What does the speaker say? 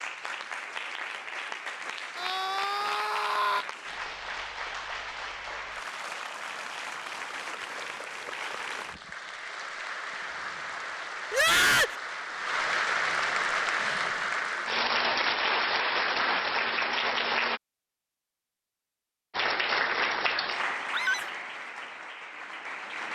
(no speech)